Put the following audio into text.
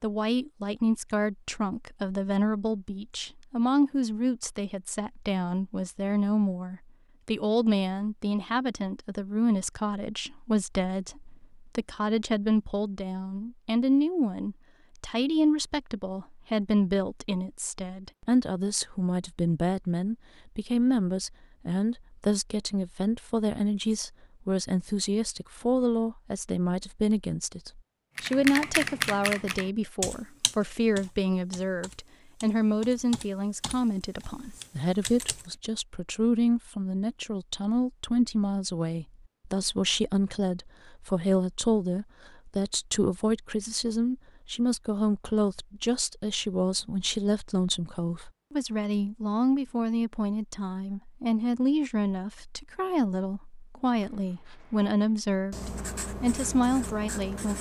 the white, lightning-scarred trunk of the venerable beech, among whose roots they had sat down, was there no more. The old man, the inhabitant of the ruinous cottage, was dead. The cottage had been pulled down, and a new one, tidy and respectable, had been built in its stead. And others who might have been bad men became members, and, thus getting a vent for their energies, were as enthusiastic for the law as they might have been against it. She would not take a flower the day before, for fear of being observed, and her motives and feelings commented upon. The head of it was just protruding from the natural tunnel 20 miles away. Thus was she unclad, for Hale had told her that, to avoid criticism, she must go home clothed just as she was when she left Lonesome Cove. She was ready long before the appointed time, and had leisure enough to cry a little, quietly, when unobserved, and to smile brightly when